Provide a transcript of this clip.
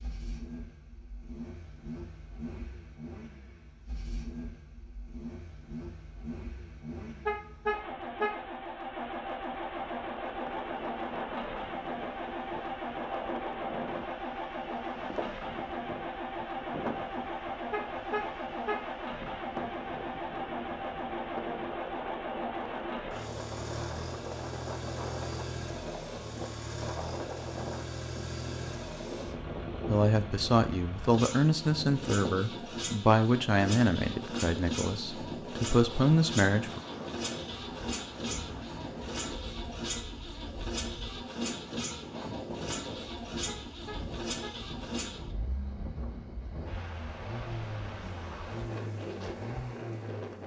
Will I have besought you, with all the earnestness and fervour by which I am animated, cried Nicholas, to postpone this marriage for